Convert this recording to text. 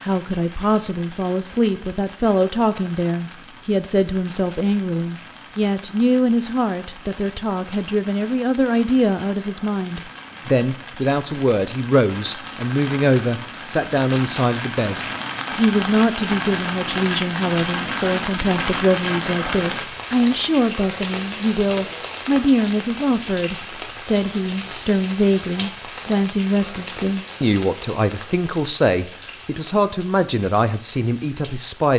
"How could I possibly fall asleep with that fellow talking there?" he had said to himself angrily, yet knew in his heart that their talk had driven every other idea out of his mind. Then, without a word, he rose, and moving over, sat down on the side of the bed. He was not to be given much leisure, however, for fantastic reveries like this. "I am sure, Bethany, you will, my dear Mrs. Lawford," said he, stirring vaguely, glancing restlessly. He knew what to either think or say. It was hard to imagine that I had seen him eat up his spider